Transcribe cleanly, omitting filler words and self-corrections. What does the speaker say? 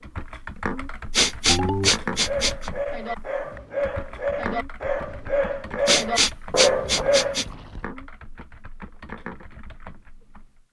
(no speech)